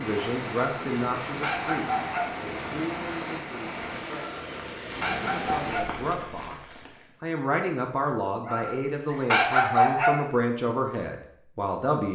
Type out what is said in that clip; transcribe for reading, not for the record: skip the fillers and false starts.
Vision rest in notches of trees, clean and brief and fresh. Here on the grunt box, I am writing up our log by aid of the lantern hung from a branch overhead, while W